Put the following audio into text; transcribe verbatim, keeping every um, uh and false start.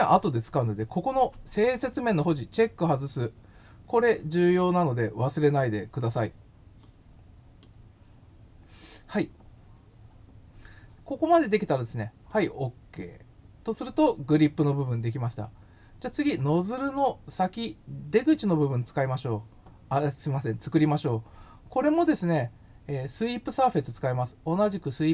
後で使うので、ここの正説面の保持、チェック外す。これ重要なので忘れないでください。はい。ここまでできたらですね、はい、OK。とすると、グリップの部分できました。じゃあ次、ノズルの先、出口の部分使いましょう。あ、すいません、作りましょう。これもですね、えー、スイープサーフェス使います。同じくスイープ